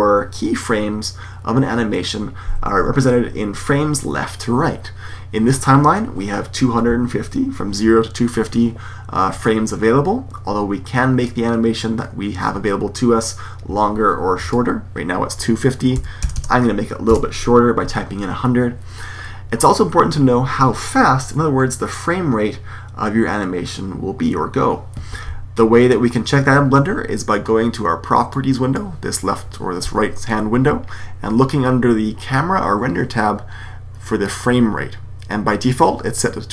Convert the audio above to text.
or keyframes of an animation are represented in frames left to right. In this timeline, we have 250, from 0 to 250 frames available, although we can make the animation that we have available to us longer or shorter. Right now it's 250. I'm going to make it a little bit shorter by typing in 100. It's also important to know how fast, in other words, the frame rate of your animation will be or go. The way that we can check that in Blender is by going to our Properties window, this left or this right hand window, and looking under the Camera or Render tab for the frame rate. And by default, it's set to